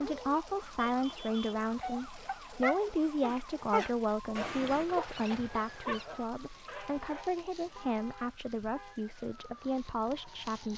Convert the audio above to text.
and an awful silence reigned around him. No enthusiastic augur welcomed the well-loved Lundy back to his club, and comforted him after the rough usage of the unpolished chap